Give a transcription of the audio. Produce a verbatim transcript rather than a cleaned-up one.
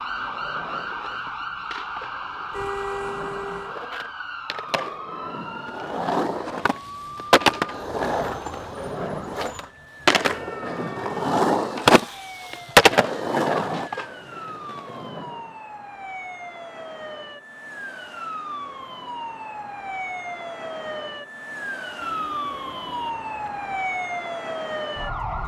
(no speech)